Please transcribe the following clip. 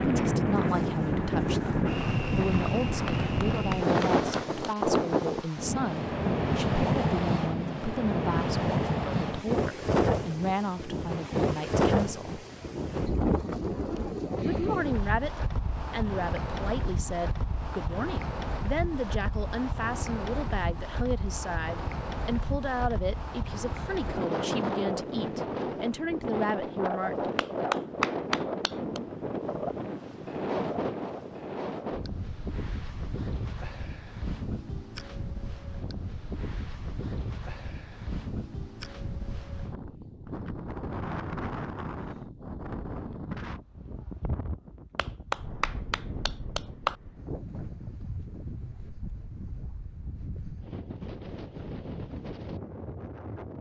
Princess did not like having to touch them, but when the old snake wiggled out of the nest a fast way to in the sun, she gathered the young ones and put them in a basket as her bird had told her, and ran off to find the Green Knight's castle. "Good morning, Rabbit," and the Rabbit politely said, "Good morning." Then the Jackal unfastened a little bag that hung at his side, and pulled out of it a piece of honeycomb which he began to eat, and turning to the Rabbit he remarked,